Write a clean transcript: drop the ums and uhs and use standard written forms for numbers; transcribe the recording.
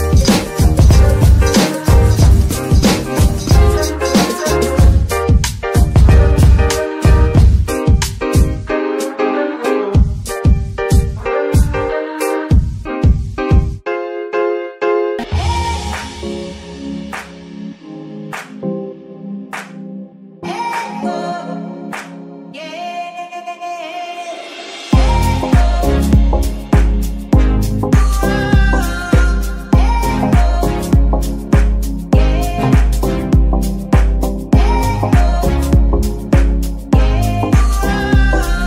(no speech)